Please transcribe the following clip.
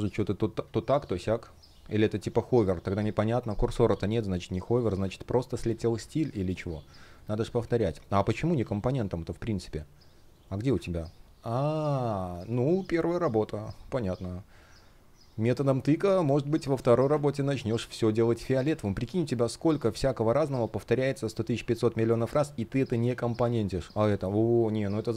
Что-то то так, то сяк. Или это типа ховер, тогда непонятно. Курсора-то нет, значит не ховер, значит просто слетел стиль или чего. Надо же повторять. А почему не компонентом-то в принципе? А где у тебя? Ну, первая работа, понятно. Методом тыка, может быть, во второй работе начнешь все делать фиолетовым. Прикинь, у тебя сколько всякого разного повторяется 100 500 миллионов раз, и ты это не компонентишь. А это, ну это